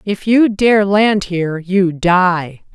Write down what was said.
If you dare land here, you die.